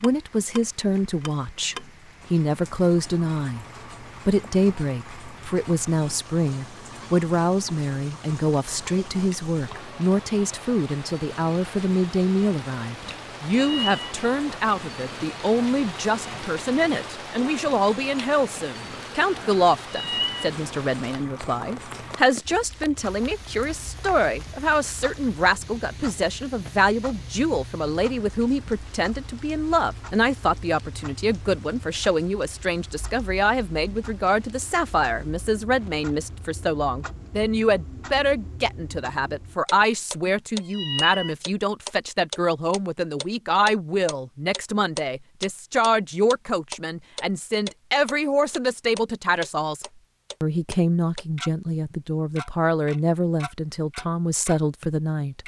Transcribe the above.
When it was his turn to watch, he never closed an eye, but at daybreak, for it was now spring, would rouse Mary and go off straight to his work, nor taste food until the hour for the midday meal arrived. You have turned out of it the only just person in it, and we shall all be in hell soon. Count Galofta, said Mr. Redmayne in reply, has just been telling me a curious story of how a certain rascal got possession of a valuable jewel from a lady with whom he pretended to be in love, and I thought the opportunity a good one for showing you a strange discovery I have made with regard to the sapphire Mrs. Redmayne missed for so long. Then you had better get into the habit, for I swear to you, madam, if you don't fetch that girl home within the week, I will, next Monday, discharge your coachman and send every horse in the stable to Tattersall's. He came knocking gently at the door of the parlor and never left until Tom was settled for the night.